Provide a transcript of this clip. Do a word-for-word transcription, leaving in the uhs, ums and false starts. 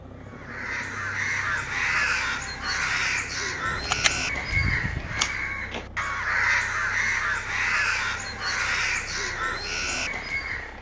(no speech)